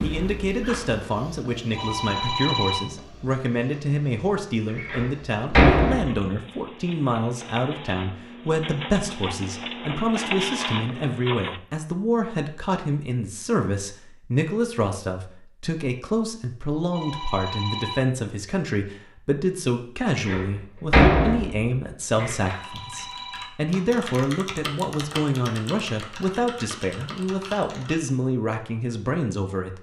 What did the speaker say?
He indicated the stud farms at which Nicholas might procure horses, recommended to him a horse dealer in the town and a landowner 14 miles out of town who had the best horses, and promised to assist him in every way. As the war had caught him in service, Nicholas Rostov took a close and prolonged part in the defense of his country, but did so casually, without any aim at self-sacrifice. And he therefore looked at what was going on in Russia without despair and without dismally racking his brains over it.